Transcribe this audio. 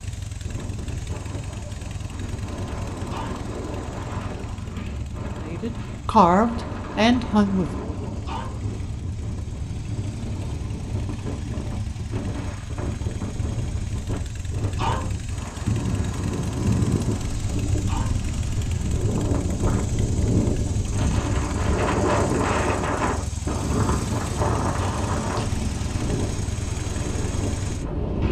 Carved and hung with